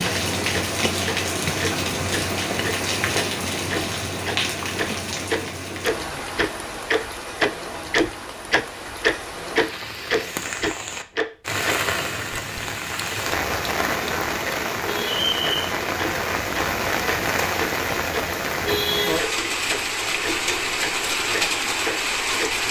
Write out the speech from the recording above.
(no speech)